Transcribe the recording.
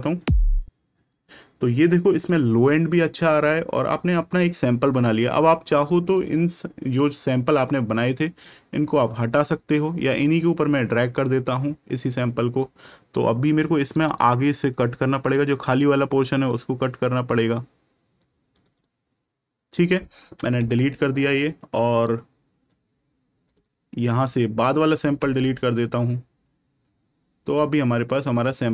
हूं। तो ये देखो इसमें लो एंड भी अच्छा आ रहा है और आपने अपना एक सैंपल बना लिया। अब आप चाहो तो इन जो सैंपल आपने बनाए थे इनको आप हटा सकते हो, या इन्हीं के ऊपर मैं ड्रैग कर देता हूँ इसी सैंपल को। तो अभी मेरे को इसमें आगे से कट करना पड़ेगा, जो खाली वाला पोर्शन है उसको कट करना पड़ेगा। ठीक है, मैंने डिलीट कर दिया ये, और यहाँ से बाद वाला सैंपल डिलीट कर देता हूँ। तो अभी हमारे पास हमारा सैंपल